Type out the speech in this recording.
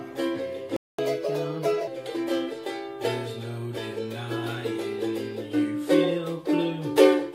(no speech)